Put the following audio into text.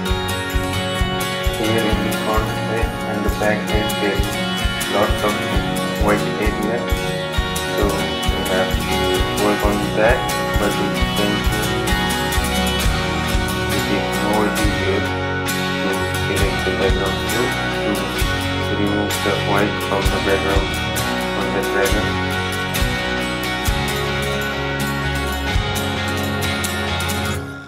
Here in the front side and the back side there is lots of white area, so we have to work on that, but it's painting with more detail to select the background view to remove the white from the background on the dragon.